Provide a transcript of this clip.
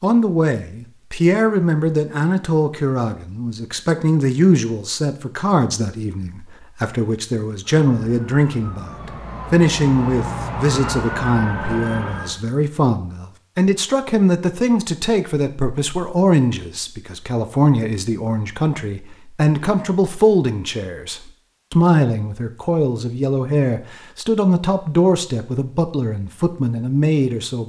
On the way, Pierre remembered that Anatole Kurágin was expecting the usual set for cards that evening, after which there was generally a drinking bout, finishing with visits of a kind Pierre was very fond of. And it struck him that the things to take for that purpose were oranges, because California is the orange country, and comfortable folding chairs. Smiling, with her coils of yellow hair, stood on the top doorstep with a butler and footman and a maid or so